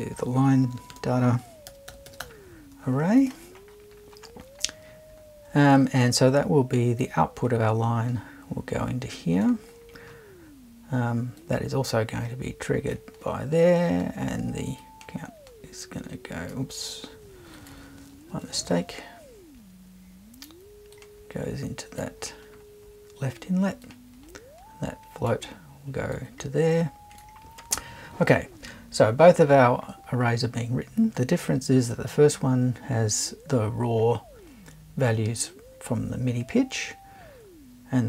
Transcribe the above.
the line data array. And so that will be the output of our line will go into here. That is also going to be triggered by there, and the count is going to go, oops, my mistake, goes into that left inlet. That float will go to there. Okay, so both of our arrays are being written. The difference is that the first one has the raw values from the MIDI pitch,